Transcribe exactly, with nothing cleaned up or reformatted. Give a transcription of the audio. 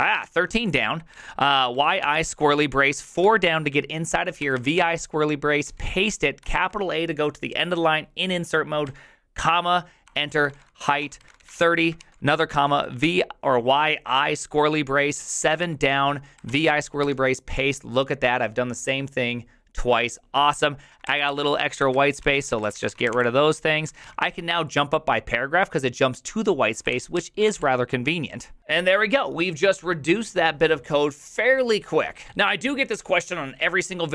Ah, thirteen down. Uh, Y I Squirrely Brace, four down to get inside of here. V I Squirrely Brace, paste it. Capital A to go to the end of the line in insert mode. Comma, enter, height, thirty. Another comma, V or Y I Squirrely Brace, seven down. V I Squirrely Brace, paste. Look at that. I've done the same thing twice. Awesome. I got a little extra white space, so let's just get rid of those things. I can now jump up by paragraph because it jumps to the white space, which is rather convenient. And there we go. We've just reduced that bit of code fairly quick. Now, I do get this question on every single video